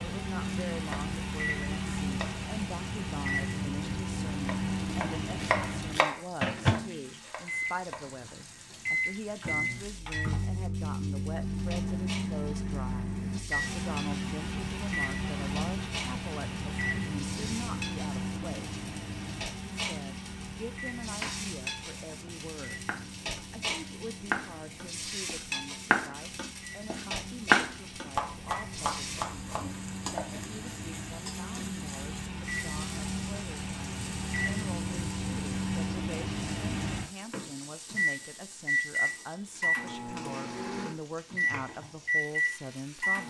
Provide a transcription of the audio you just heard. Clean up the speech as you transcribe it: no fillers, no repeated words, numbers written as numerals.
It was not very long before the rain ceased, and Dr. John had finished his sermon, and an excellent sermon it was, too, in spite of the weather. After he had gone to his room and had gotten the wet threads of his clothes dry, Dr. Donald ventured to remark that a large chapel at Tuskegee should not be out of place. He said, "Give them an idea for every word." I think it would be hard to improve upon this advice, and it might be made to apply to all public speaking. Second, he received $1,000 from the John F. Slater Fund, and World War II, that the way to strengthen Hampton was to make it a center of unselfish power in the working out of the whole Southern problem.